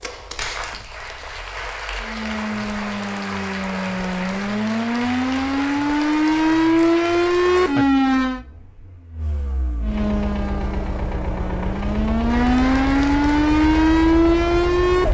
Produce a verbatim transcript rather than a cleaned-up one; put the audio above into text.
(no speech)